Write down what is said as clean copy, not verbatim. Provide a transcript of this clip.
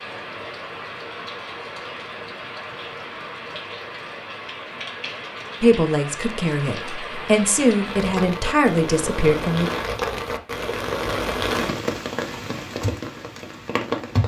Table legs could carry it, and soon it had entirely disappeared from the